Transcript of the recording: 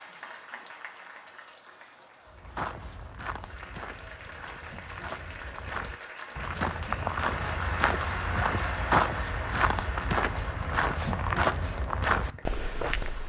(no speech)